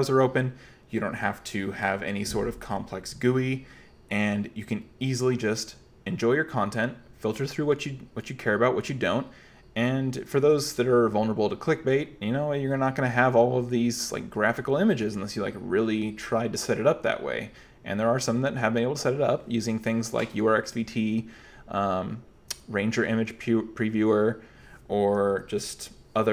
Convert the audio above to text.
are open. You don't have to have any sort of complex GUI, and you can easily just enjoy your content, filter through what you care about, what you don't. And for those that are vulnerable to clickbait, you know, you're not going to have all of these like graphical images unless you like really tried to set it up that way. And there are some that have been able to set it up using things like URXVT, Ranger Image Previewer, or just